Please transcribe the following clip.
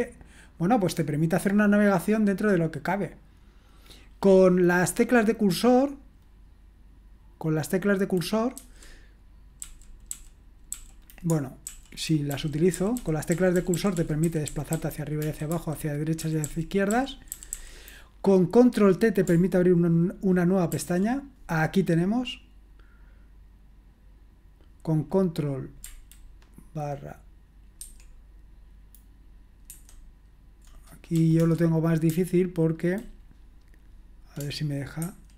bueno, pues te permite hacer una navegación dentro de lo que cabe. Con las teclas de cursor, bueno, si las utilizo, con las teclas de cursor te permite desplazarte hacia arriba y hacia abajo, hacia derechas y hacia izquierdas. Con control T te permite abrir una nueva pestaña. Aquí tenemos. Con control barra. Aquí yo lo tengo más difícil porque, a ver si me deja.